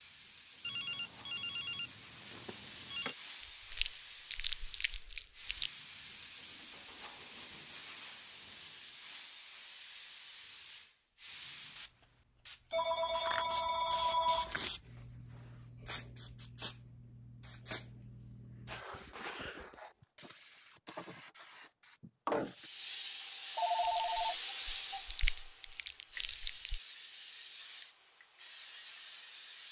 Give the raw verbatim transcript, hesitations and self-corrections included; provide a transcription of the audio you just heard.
(no speech)